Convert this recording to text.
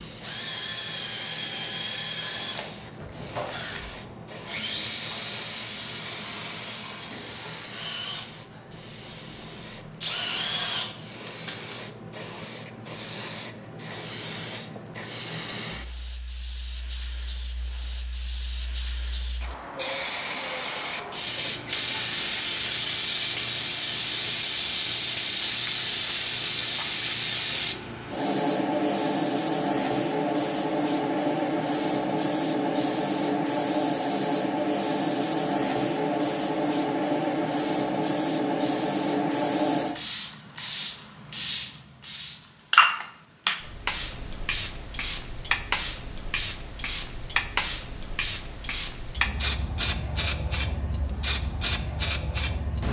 (no speech)